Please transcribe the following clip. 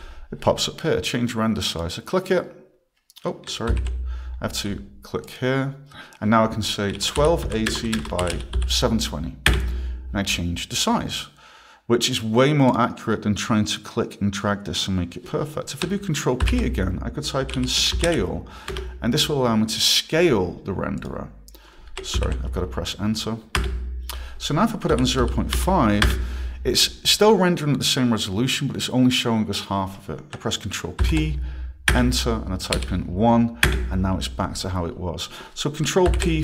it pops up here, change render size. I click it. Oh, sorry. I have to click here. And now I can say 1280 by 720. And I change the size, which is way more accurate than trying to click and drag this and make it perfect. If I do Control P again, I could type in scale, and this will allow me to scale the renderer. Sorry, I've got to press enter. So now if I put it on 0.5, it's still rendering at the same resolution, but it's only showing us half of it. I press Control P, enter, and I type in 1, and now it's back to how it was. So Control P